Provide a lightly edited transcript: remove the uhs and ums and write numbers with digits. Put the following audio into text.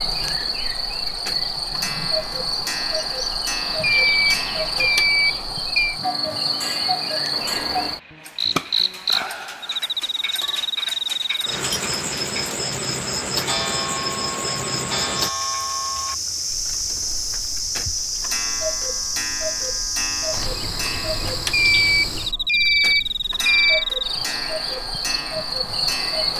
(no speech)